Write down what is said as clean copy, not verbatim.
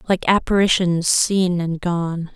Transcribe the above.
like apparitions seen and gone.